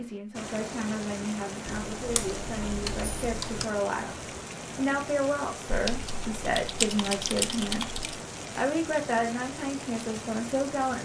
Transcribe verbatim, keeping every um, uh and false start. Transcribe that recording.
And so it's our time of letting heaven out with Lady, sending you by scarcely for a while. And now farewell, sir, he said, giving Lecce his hand. I regret that at nine times chance of someone so gallant